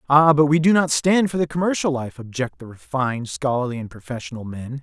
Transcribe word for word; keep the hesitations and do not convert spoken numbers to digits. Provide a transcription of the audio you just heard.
Ah, but we do not stand for the commercial life, object the refined, scholarly, and professional men.